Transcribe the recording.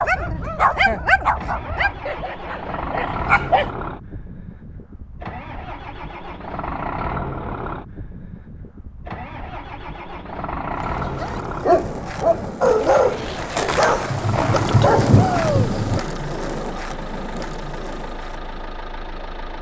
(no speech)